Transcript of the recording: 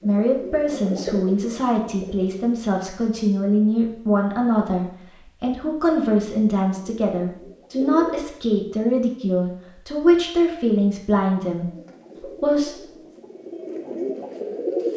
Married persons who in society place themselves continually near one another, and who converse and dance together, do not escape the ridicule to which their feelings blind them, whilst